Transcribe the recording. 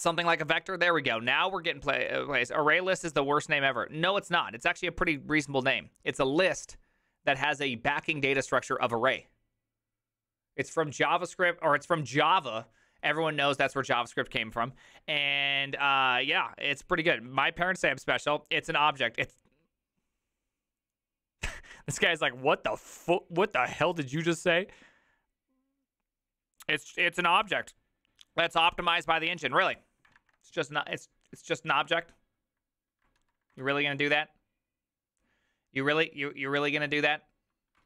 something like a vector. There we go. Now we're getting place. Array list is the worst name ever. No, it's not. It's actually a pretty reasonable name. It's a list that has a backing data structure of array. It's from JavaScript, or it's from Java. Everyone knows that's where JavaScript came from. And yeah, it's pretty good. My parents say I'm special. It's an object. It's this guy's like, what the hell did you just say? It's an object that's optimized by the engine. Really? It's just not. It's just an object. You really gonna do that? You really gonna do that?